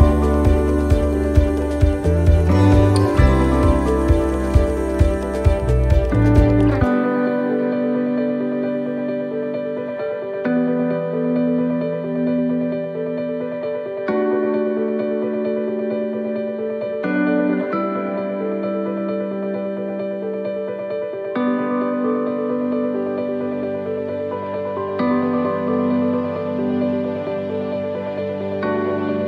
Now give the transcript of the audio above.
(no speech)